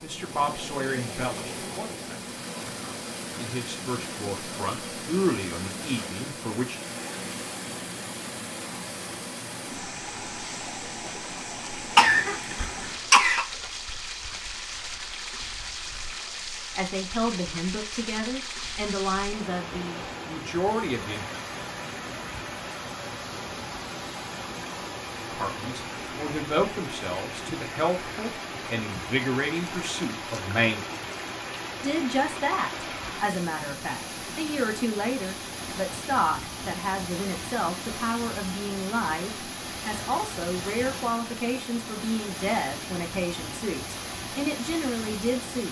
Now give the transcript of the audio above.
Mr. Bob Sawyer embellished in his first floor front early on the evening for which as they held the hymn book together and the lines of the majority of the departments will devote themselves to the healthful and invigorating pursuit of mango. Did just that, as a matter of fact, a year or two later, but stock that has within itself the power of being live has also rare qualifications for being dead when occasion suits, and it generally did suit